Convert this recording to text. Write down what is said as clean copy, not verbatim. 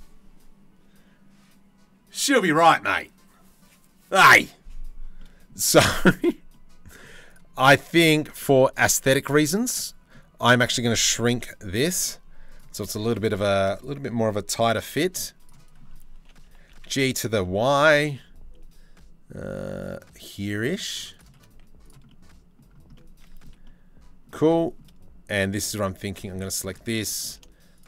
She'll be right, mate. Hey! So, I think for aesthetic reasons, I'm actually going to shrink this. So it's a little bit more of a tighter fit. G to the Y. Here-ish. Cool. And this is what I'm thinking. I'm going to select this.